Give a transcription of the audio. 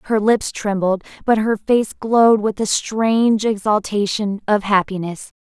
Her lips trembled, but her face glowed with a strange exaltation of happiness.